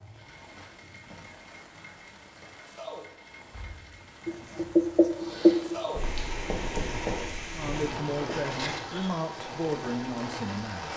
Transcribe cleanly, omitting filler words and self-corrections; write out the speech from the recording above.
Little more pleasant, remarked bordering on cinema.